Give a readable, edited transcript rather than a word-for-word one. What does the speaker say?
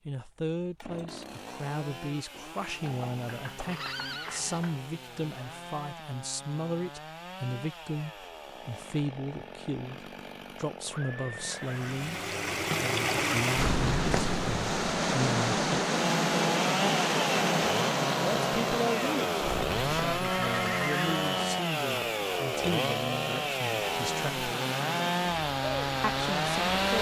In a third place, a crowd of bees crushing one another attack some victim and fight and smother it, and the victim, enfeebled or killed, drops from above slowly. People are action